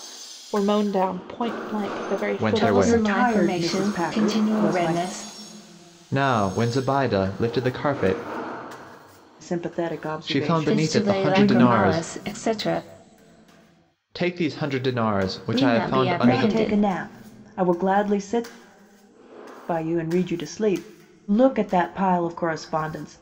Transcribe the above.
were mown down point blank at the very foot of the tire nation. Continual redness. Now, when Zobeida lifted the carpet, sympathetic observation. She found beneath it the 100 dinars, etc. Take these 100 dinars, which I have found under the... Take a nap. I will gladly sit by you and read you to sleep. Look at that pile of correspondence.